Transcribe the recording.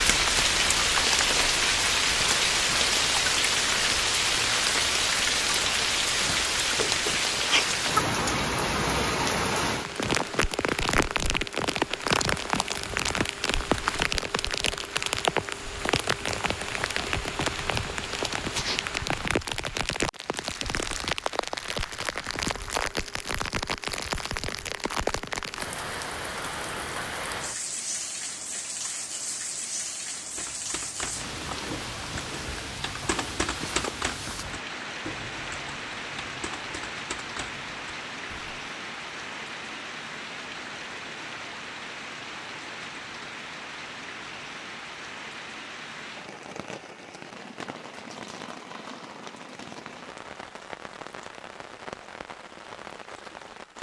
(no speech)